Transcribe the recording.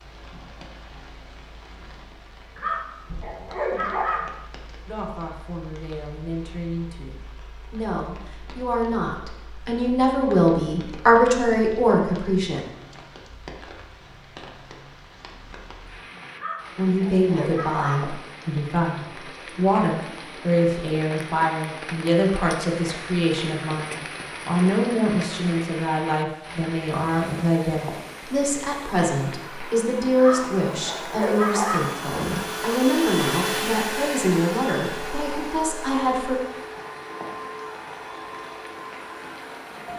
Off our former veil and entering into it. No, you are not, and you never will be, arbitrary or capricious. When you bade me goodbye, and goodbye, water, earth, air, fire, and the other parts of this creation of mine are no more instruments of thy life than they are of thy death. This, at present, is the dearest wish of yours faithfully. I remember now that phrase in your letter, but I confess I had